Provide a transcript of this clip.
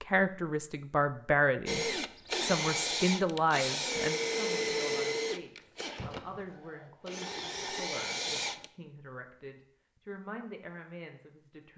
characteristic barbarity. Some were skinned alive, and some were killed on stake, while others were enclosed in a pillar which the king had erected to remind the Aramaeans of his determination